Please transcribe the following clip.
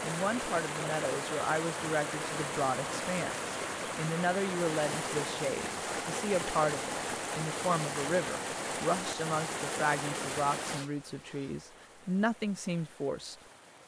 In one part of the meadows your eye was directed to the broad expanse. In another you were led into the shade, to see a part of it, in the form of a river, rushed amongst the fragments of rocks and roots of trees. Nothing seemed forced.